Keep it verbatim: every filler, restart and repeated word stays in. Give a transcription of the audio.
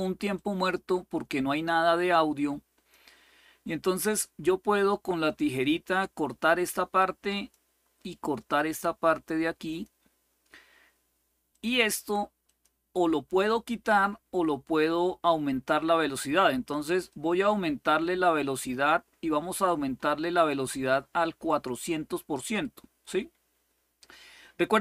un tiempo muerto porque no hay nada de audio. Y entonces yo puedo con la tijerita cortar esta parte y cortar esta parte de aquí. Y esto o lo puedo quitar o lo puedo aumentar la velocidad. Entonces voy a aumentarle la velocidad y vamos a aumentarle la velocidad al cuatrocientos por ciento, ¿sí? Recuerden